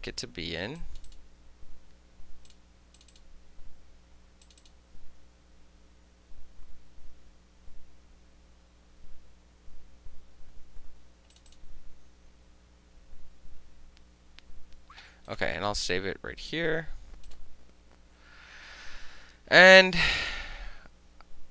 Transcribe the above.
it to be in. Okay, and I'll save it right here. And